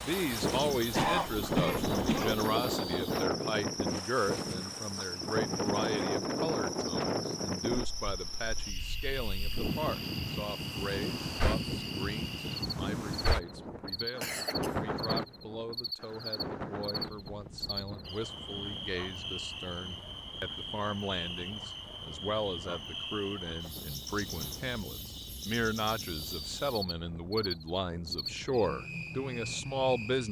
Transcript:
These always interest us from the generosity of their height and girth and from their great variety of color tones induced by the patchy scaling of the park. Soft grays, buffs, greens, and ivory whites prevailed. We dropped below the towhead. The boy, for once silent, wistfully gazed astern at the farm landings, as well as at the crude and infrequent hamlets, mere notches of settlement in the wooded lines of shore, doing a small business